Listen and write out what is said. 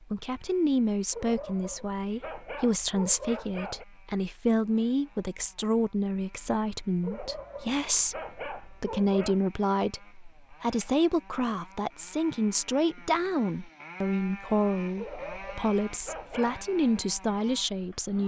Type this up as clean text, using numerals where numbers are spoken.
When Captain Nemo spoke in this way, he was transfigured, and he filled me with extraordinary excitement. "Yes," the Canadian replied, "a disabled craft that's sinking straight down. Marine coral, polyps flattened into stylish shapes and